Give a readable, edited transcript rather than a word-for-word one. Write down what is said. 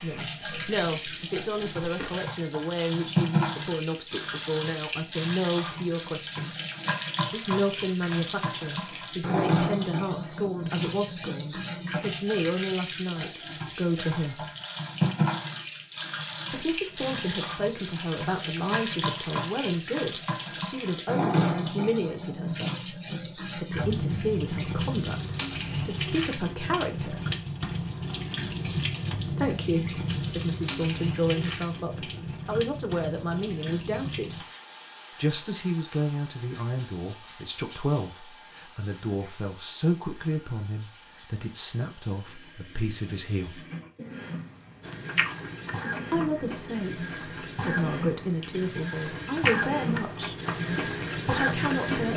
Yeah. No, if it's only for the recollection of the way in which you used to pull a knobstick before now, I say no to your question. This no-thin manufacturer, his great tender heart scorned as it was scorned, said to me only last night, go to her. If Mrs. Thornton had spoken to her about the lie she had told, well and good. She would have owned it and humiliated herself. But to interfere with her conduct, to speak of her character... Thank you, said Mrs. Thornton, drawing herself up. I was not aware that my meaning was doubted. Just as he was going out of the iron door, it struck 12, and the door fell so quickly upon him that it snapped off a piece of his heel. My mother say, said Margaret in a tearful voice, I will bear much. What I cannot bear